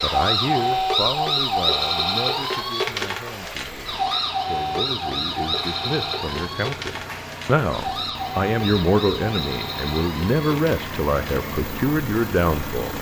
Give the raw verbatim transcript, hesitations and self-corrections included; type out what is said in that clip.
But I hear solemnly vow never to give my hand to you, till Wolsey is dismissed from your country. Now, I am your mortal enemy, and will never rest till I have procured your downfall.